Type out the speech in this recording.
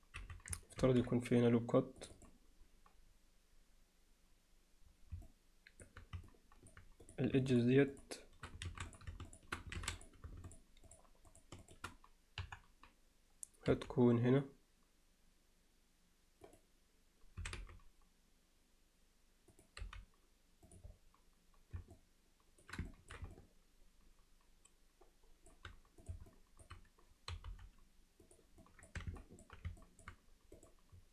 افترض يكون في هنا لوب كات، الإدجز ديت هتكون هنا،